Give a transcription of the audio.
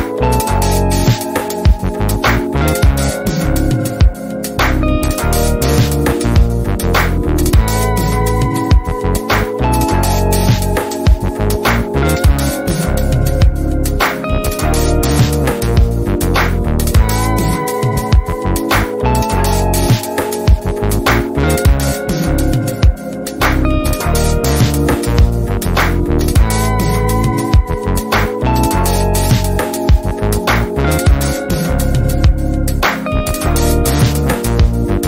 (no speech)